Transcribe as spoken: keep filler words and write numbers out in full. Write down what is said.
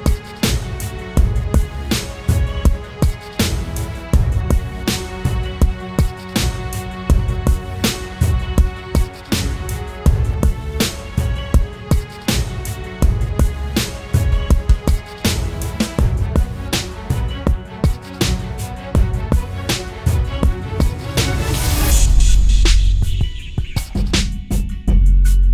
(no speech)